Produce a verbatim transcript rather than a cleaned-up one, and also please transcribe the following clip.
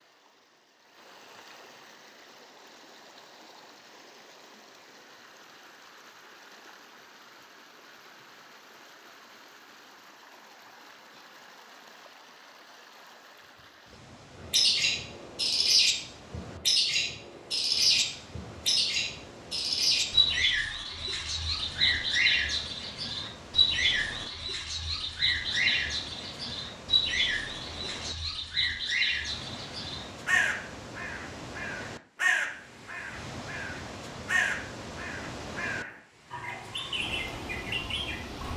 (no speech)